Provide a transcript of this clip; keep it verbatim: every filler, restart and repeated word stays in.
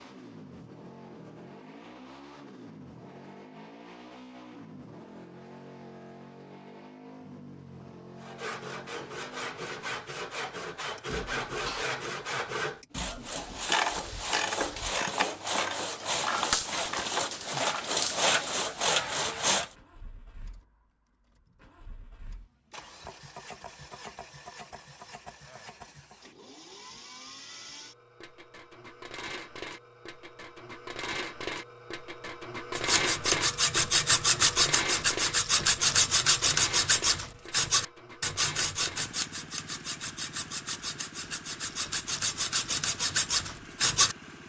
(no speech)